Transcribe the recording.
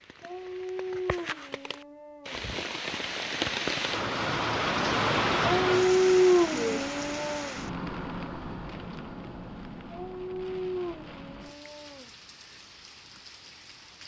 (no speech)